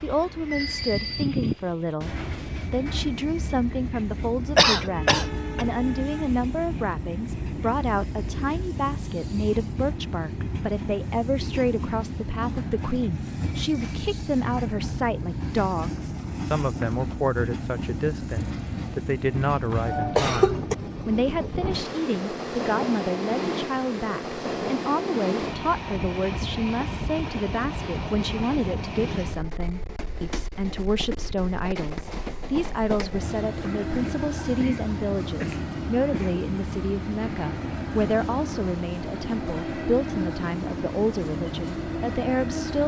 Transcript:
The old woman stood thinking for a little. Then she drew something from the folds of her dress, and undoing a number of wrappings, brought out a tiny basket made of birch bark. But if they ever strayed across the path of the queen, she would kick them out of her sight like dogs. Some of them were quartered at such a distance that they did not arrive in time. When they had finished eating, the godmother led the child back, and on the way taught her the words she must say to the basket when she wanted it to give her something, and to worship stone idols. These idols were set up in the principal cities and villages, notably in the city of Mecca, where there also remained a temple built in the time of the older religion that the Arabs still